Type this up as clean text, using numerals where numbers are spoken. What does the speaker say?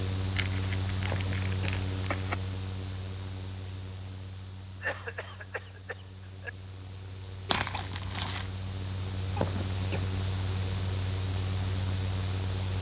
(no speech)